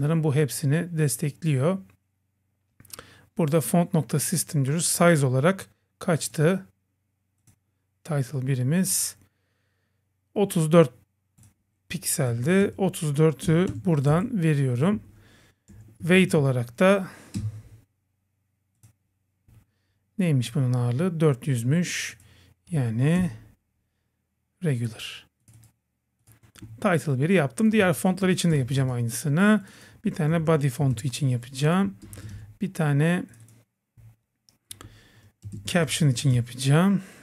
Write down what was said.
bu hepsini destekliyor. Burada font.system diyoruz. Size olarak kaçtı? Title birimiz 34 pikseldi. 34'ü buradan veriyorum. Weight olarak da neymiş bunun ağırlığı? 400'müş. Yani regular. Title 1'i yaptım. Diğer fontlar için de yapacağım aynısını. Bir tane body fontu için yapacağım. Bir tane caption için yapacağım.